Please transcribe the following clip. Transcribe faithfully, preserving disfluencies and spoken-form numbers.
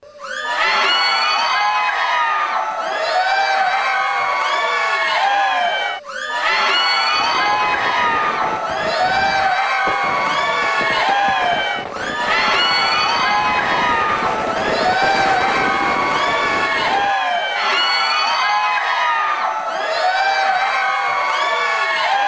(no speech)